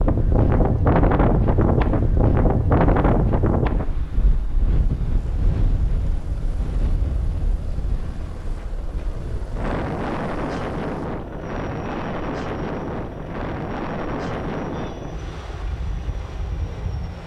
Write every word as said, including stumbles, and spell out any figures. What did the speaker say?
(no speech)